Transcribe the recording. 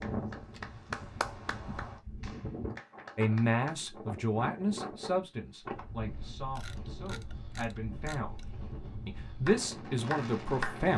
A mass of gelatinous substance, like soft soap, had been found. This is one of the profound